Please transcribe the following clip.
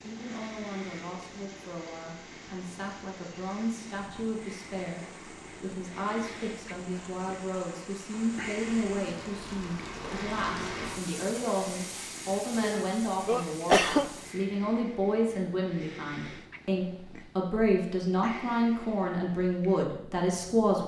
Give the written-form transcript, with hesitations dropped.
Leaning all along the lost rope for a while, and sat like a bronze statue of despair, with his eyes fixed on these wild rose, who seemed fading away too soon. At last, in the early autumn, all the men went off on the warpath, leaving only boys and women behind. A brave does not grind corn and bring wood, that is squaw's